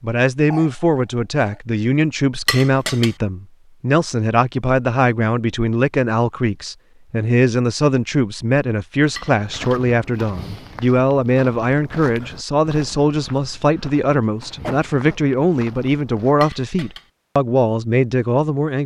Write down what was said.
But as they moved forward to attack, the Union troops came out to meet them. Nelson had occupied the high ground between Lick and Owl Creeks, and his and the Southern troops met in a fierce clash shortly after dawn. Buell, a man of iron courage, saw that his soldiers must fight to the uttermost, not for victory only, but even to ward off defeat. Walls made Dick all the more angry.